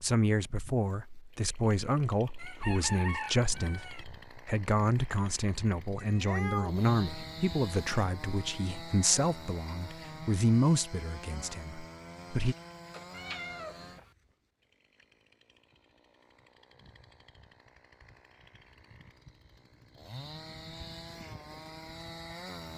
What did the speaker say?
Some years before, this boy's uncle, who was named Justin, had gone to Constantinople and joined the Roman army. People of the tribe to which he himself belonged were the most bitter against him, but he